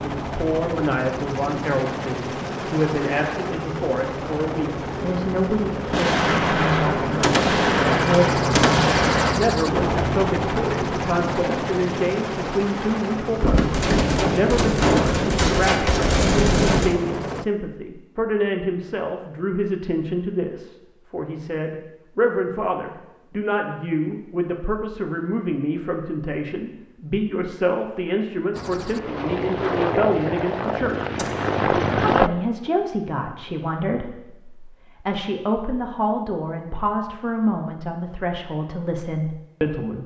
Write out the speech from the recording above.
Poor maniacal Von Carroll Street, who had been absent in the forest for a week. There's nobody to play. Never was so victorious conflict been engaged between two youthful brothers. Never before, the rapture of distinct sympathy. Ferdinand himself drew his attention to this, for he said, "Reverend Father, do not you, with the purpose of removing me from temptation, be yourself the instrument for tempting me into a rebellion against the church?" What company has Josie got? She wondered, as she opened the hall door and paused for a moment on the threshold to listen. "Gentlemen,"